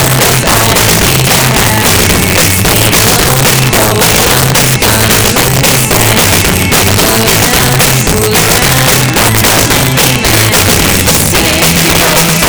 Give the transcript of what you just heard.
(no speech)